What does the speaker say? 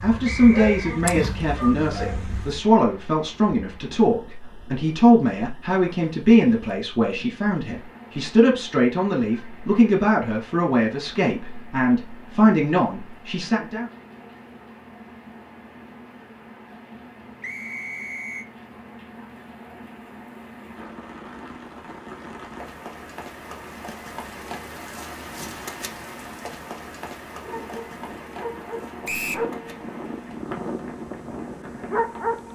After some days of Mayer's careful nursing, the swallow felt strong enough to talk, and he told Mayer how he came to be in the place where she found him. She stood up straight on the leaf, looking about her for a way of escape, and, finding none, she sat down.